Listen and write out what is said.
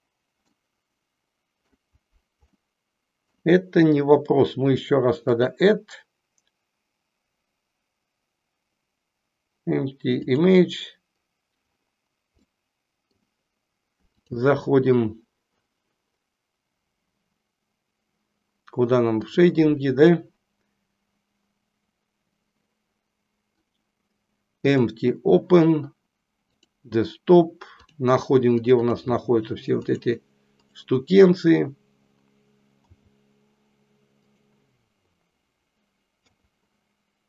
Это не вопрос. Мы еще раз тогда add empty image. Заходим. Куда нам? В шейдинги, да? Empty open. Desktop. Находим, где у нас находятся все вот эти штукенции.